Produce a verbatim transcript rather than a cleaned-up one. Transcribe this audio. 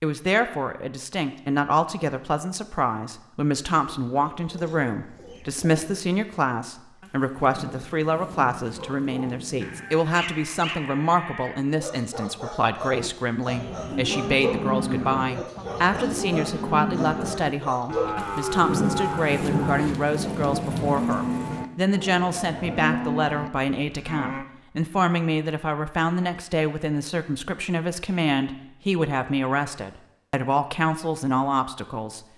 It was therefore a distinct and not altogether pleasant surprise when Miss Thompson walked into the room, dismissed the senior class, and requested the three lower classes to remain in their seats. "It will have to be something remarkable in this instance," replied Grace grimly, as she bade the girls goodbye. After the seniors had quietly left the study hall, Miss Thompson stood gravely regarding the rows of girls before her. "Then the general sent me back the letter by an aide-de-camp, informing me that if I were found the next day within the circumscription of his command, he would have me arrested. In spite of all counsels and all obstacles,